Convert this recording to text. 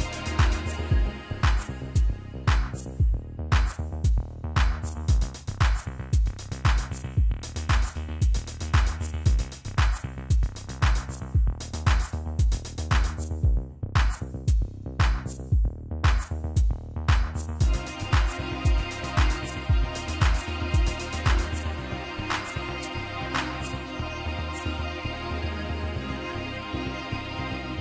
(no speech)